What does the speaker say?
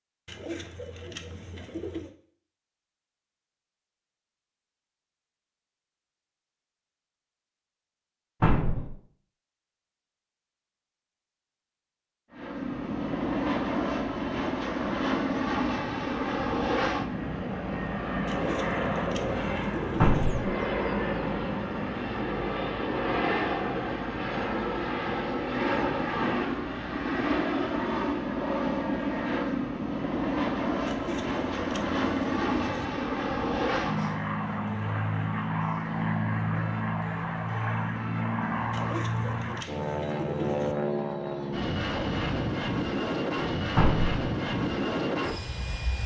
(no speech)